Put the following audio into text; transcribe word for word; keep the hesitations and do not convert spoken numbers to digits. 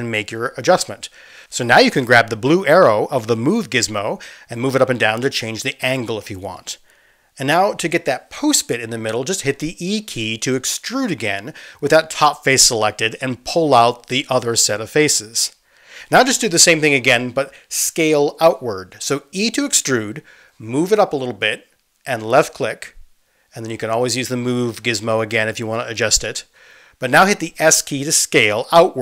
and make your adjustment. So now you can grab the blue arrow of the move gizmo and move it up and down to change the angle if you want. And now to get that post bit in the middle, just hit the E key to extrude again with that top face selected and pull out the other set of faces. Now just do the same thing again, but scale outward. So E to extrude, move it up a little bit, and left click. And then you can always use the move gizmo again if you want to adjust it. But now hit the S key to scale outward.